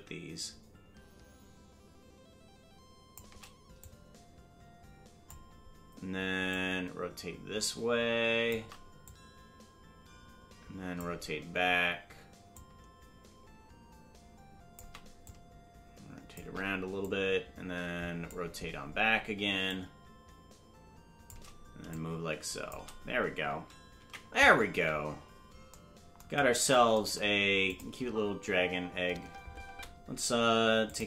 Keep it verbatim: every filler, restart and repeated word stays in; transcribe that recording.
these. And then rotate this way. And then rotate back. Rotate around a little bit. And then rotate on back again. And then move like so. There we go. There we go. Got ourselves a cute little dragon egg. Let's uh, take